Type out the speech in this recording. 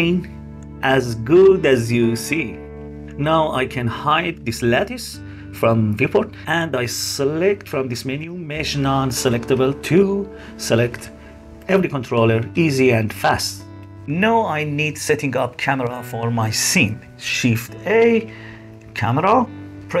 as good as you see. Now I can hide this lattice from viewport, and I select from this menu mesh non-selectable to select every controller easy and fast. Now I need setting up camera for my scene. Shift A, camera,